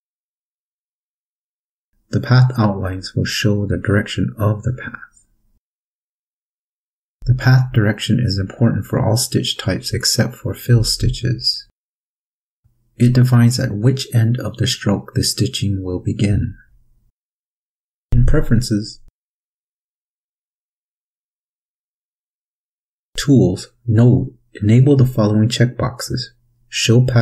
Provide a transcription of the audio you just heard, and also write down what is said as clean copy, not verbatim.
The path outlines will show the direction of the path. The path direction is important for all stitch types except for fill stitches. It defines at which end of the stroke the stitching will begin. In Preferences, Tools, note, enable the following checkboxes: Show path